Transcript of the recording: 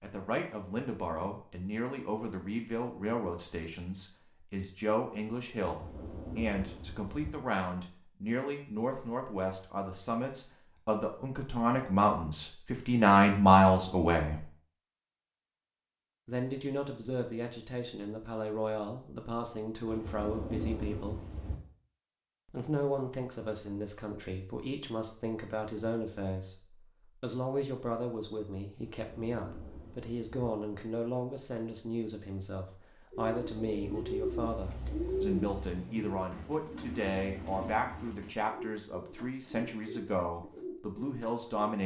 At the right of Lindaborough and nearly over the Reedville Railroad stations is Joe English Hill, and to complete the round, nearly north-northwest are the summits of the Unkatonic Mountains, 59 miles away. Then did you not observe the agitation in the Palais Royal, the passing to and fro of busy people? And no one thinks of us in this country, for each must think about his own affairs. As long as your brother was with me, he kept me up, but he is gone and can no longer send us news of himself, either to me or to your father. In Milton, either on foot today or back through the chapters of 3 centuries ago, the Blue Hills dominate